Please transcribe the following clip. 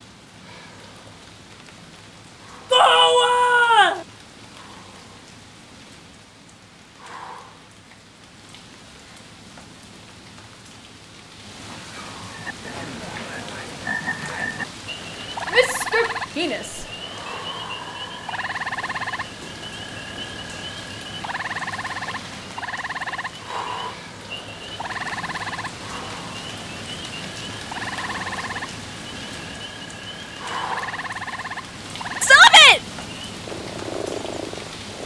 Boa! Mr. Penis.